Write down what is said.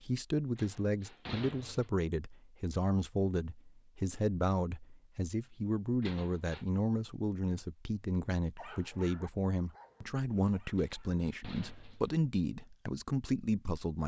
He stood with his legs a little separated, his arms folded, his head bowed, as if he were brooding over that enormous wilderness of peat and granite which lay before him. I tried one or two explanations, but indeed I was completely puzzled myself.